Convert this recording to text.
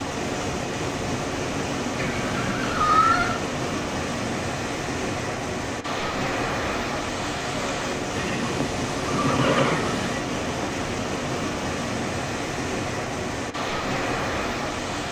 (no speech)